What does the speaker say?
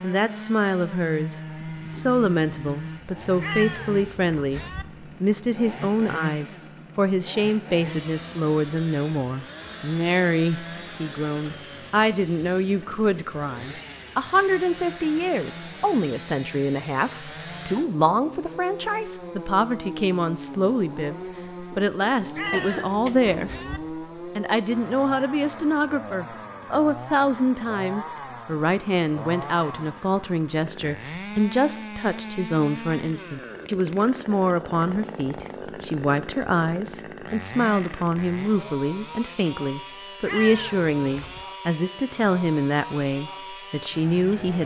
That smile of hers, so lamentable, but so faithfully friendly, misted his own eyes, for his shamefacedness lowered them no more. "Mary," he groaned, "I didn't know you could cry." 150 years, only a century and a half. Too long for the franchise? The poverty came on slowly, Bibbs, but at last it was all there. And I didn't know how to be a stenographer. Oh, 1,000 times. Her right hand went out in a faltering gesture and just touched his own for an instant. She was once more upon her feet. She wiped her eyes and smiled upon him ruefully and faintly, but reassuringly, as if to tell him in that way that she knew he had